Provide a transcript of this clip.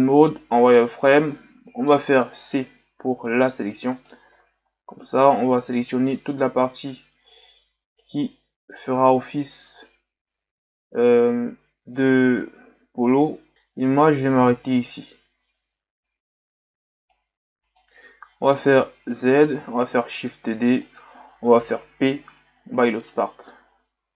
mode en wireframe. On va faire C pour la sélection. Comme ça, on va sélectionner toute la partie qui fera office de polo. Et moi, je vais m'arrêter ici. On va faire Z, on va faire Shift D, on va faire P, by the Spart.